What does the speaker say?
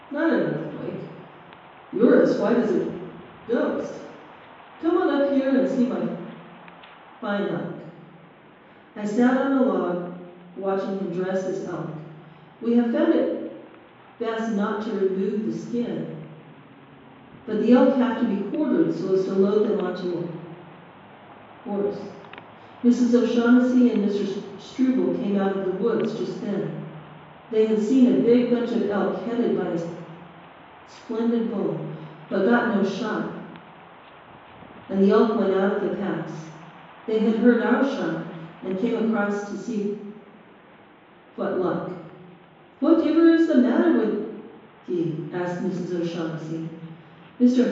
Not an earthquake. You're as white as a ghost. Come on up here and see my fine elk." I sat on a log watching him dress his elk. We have found it best not to remove the skin, but the elk have to be quartered so as to load them onto a horse. Mrs. O'Shaughnessy and Mr. Struble came out of the woods just then. They had seen a big bunch of elk headed by a splendid bull, but got no shot, and the elk went out of the packs. They had heard our shot and came across to see what luck. "Whatever is the matter with ye?" asked Mrs. O'Shaughnessy. Mr.